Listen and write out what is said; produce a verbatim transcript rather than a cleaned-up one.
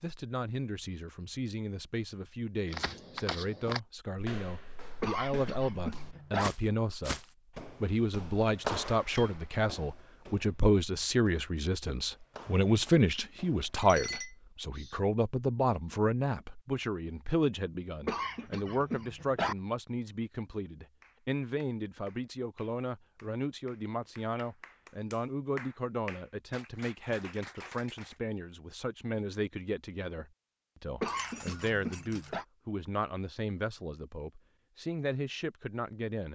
This did not hinder Caesar from seizing in the space of a few days Cevereto, Scarlino, the Isle of Elba, and La Pianosa, but he was obliged to stop short of the castle, which opposed a serious resistance. When it was finished he was tired, so he curled up at the bottom for a nap. Butchery and pillage had begun, and the work of destruction must needs be completed. In vain did Fabrizio Colonna, Ranuzio di Marziano, and Don Ugo di Cordona attempt to make head against the French and Spaniards with such men as they could get together. And there the Duke, who was not on the same vessel as the Pope, seeing that his ship could not get in,